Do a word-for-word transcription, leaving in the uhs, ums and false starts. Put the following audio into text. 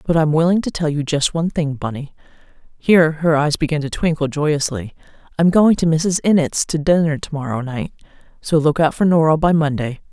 But I'm willing to tell you just one thing, Bunny." Here her eyes began to twinkle joyously. "I'm going to Missus Innett's to dinner tomorrow night, so look out for Nora by Monday.